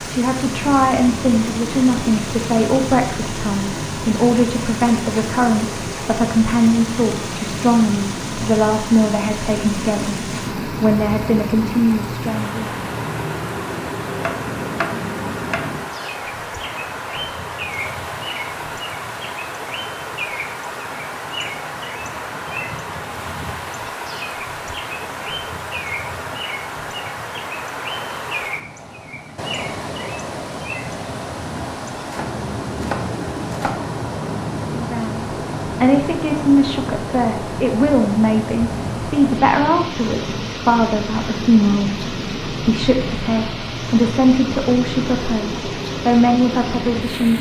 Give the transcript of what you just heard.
She had to try and think of little nothings to say all breakfast time in order to prevent the recurrence of her companion's thoughts too strongly to the last meal they had taken together, when there had been a continued strain. Anything gives them a shock at first, it will, maybe, be the better afterwards. Father about the funeral. He shook his head and assented to all she proposed, though many of her propositions